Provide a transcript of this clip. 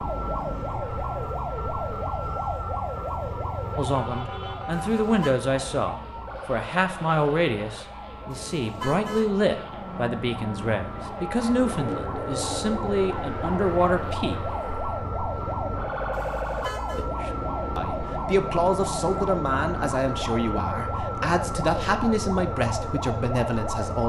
was opened, and through the windows I saw, for a half-mile radius, the sea brightly lit by the beacon's rays. Because Newfoundland is simply an underwater peak. The applause of so good a man, as I am sure you are, adds to that happiness in my breast which your benevolence has always